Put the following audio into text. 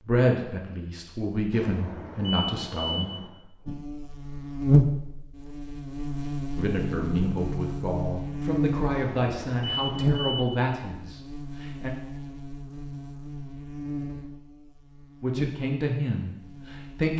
Bread, at least, will be given, and not a stone." Vinegar mingled with gall. "From the cry of thy son, how terrible that is! And which it came to him, think